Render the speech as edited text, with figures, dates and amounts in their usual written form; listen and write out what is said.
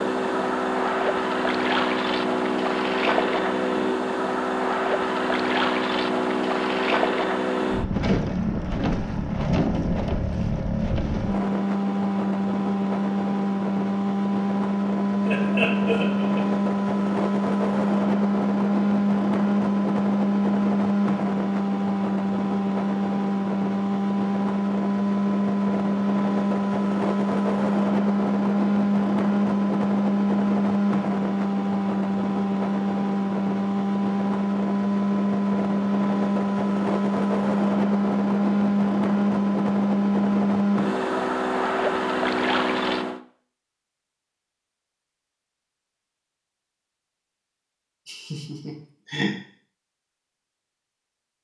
(no speech)